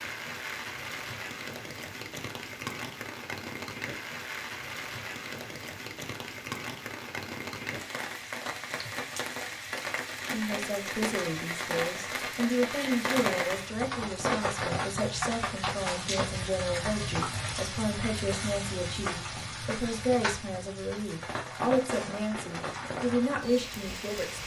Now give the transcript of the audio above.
Has lived busily these days, and the offending hero was directly responsible for such self-control and Puritan general virtue as poor impetuous Nancy achieved, but there was various smiles of relief, all except Nancy, who did not wish to meet Gilbert's